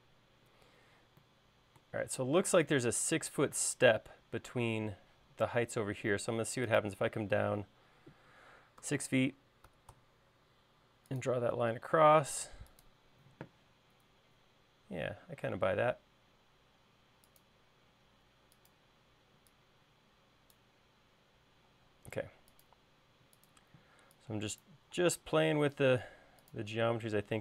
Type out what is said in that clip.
All right, so it looks like there's a 6-foot step between the heights over here. So I'm going to see what happens if I come down 6 feet and draw that line across. Yeah, I kind of buy that. Okay. So I'm just playing with the geometries I think